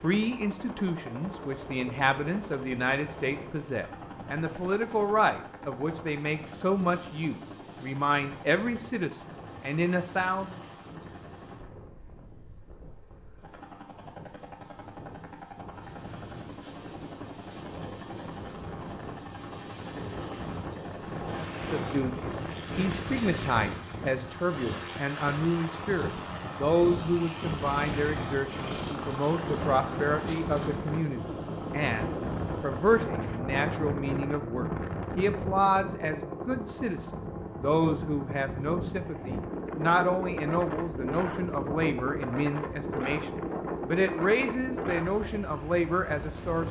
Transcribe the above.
free institutions which the inhabitants of the United States possess, and the political rights of which they make so much use, remind every citizen, and in 1,000He stigmatizes as turbulent and unruly spirits those who would combine their exertions to promote the prosperity of the community, and, perverting the natural meaning of work, he applauds as good citizens those who have no sympathy. Not only ennobles the notion of labor in men's estimation, but it raises the notion of labor as a source